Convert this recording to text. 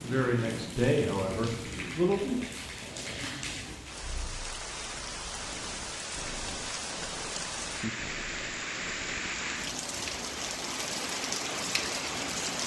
The very next day, however, little